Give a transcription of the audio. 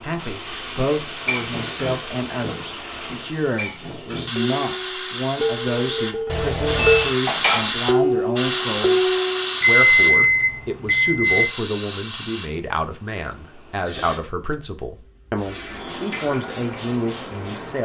happy, both for himself and others. The curate was not one of those who cripple the truth and blind their own soul. Wherefore, it was suitable for the woman to be made out of man, as out of her principle. He forms a genius in himself.